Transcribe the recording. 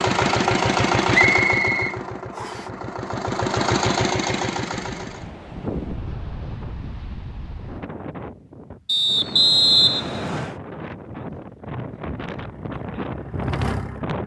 (no speech)